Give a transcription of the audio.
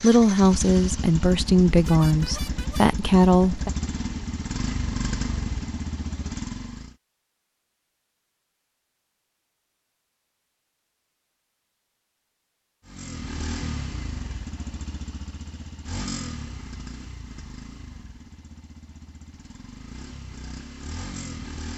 Little houses and bursting bighorns, fat cattle.